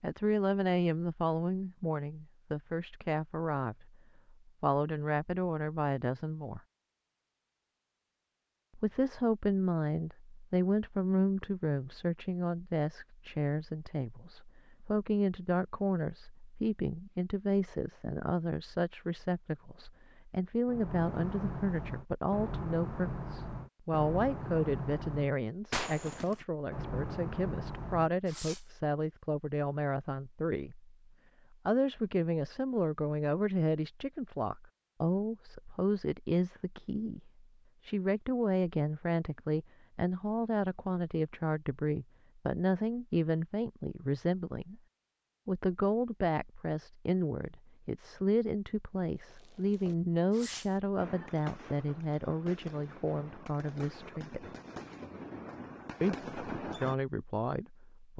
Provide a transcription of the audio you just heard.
At 3:11 a.m. the following morning, the first calf arrived, followed in rapid order by a dozen more. With this hope in mind, they went from room to room, searching on desks, chairs, and tables, poking into dark corners, peeping into vases and other such receptacles, and feeling about under the furniture, but all to no purpose. While white-coated veterinarians, agricultural experts, and chemists prodded and poked Sally's Cloverdale Marathon 3, others were giving a similar going-over to Hetty's chicken flock. Oh, suppose it is the key! She raked away again frantically and hauled out a quantity of charred debris, but nothing even faintly resembling. With the gold back pressed inward, it slid into place, leaving no shadow of a doubt that it had originally formed part of this trinket. "Johnny replied,